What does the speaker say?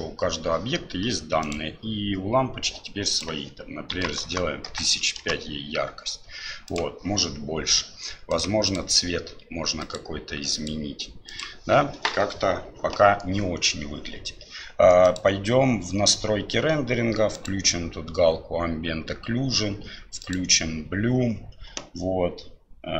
У каждого объекта есть данные, и у лампочки теперь свои. Там, например, сделаем 1005 ей яркость. Вот, может больше. Возможно, цвет можно какой-то изменить. Да? Как-то пока не очень выглядит. Пойдем в настройки рендеринга, включим тут галку Ambient Occlusion, включим Bloom. Вот.